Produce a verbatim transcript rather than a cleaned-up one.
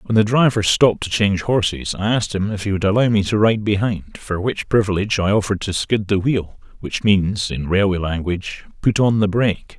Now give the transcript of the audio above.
When the driver stopped to change horses, I asked him if he would allow me to ride behind, for which privilege I offered to skid the wheel, which means, in railway language, put on the brake.